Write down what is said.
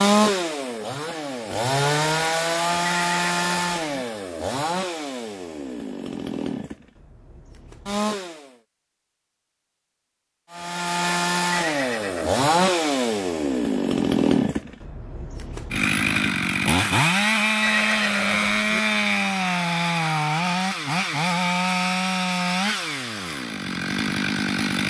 (no speech)